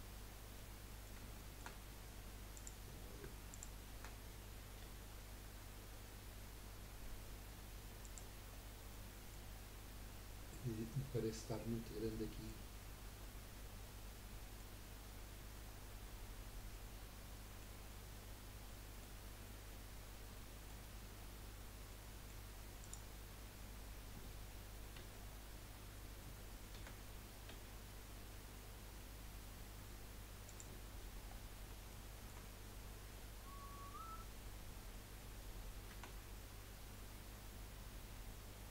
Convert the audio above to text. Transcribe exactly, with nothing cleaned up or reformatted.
E parece estar muito grande aqui.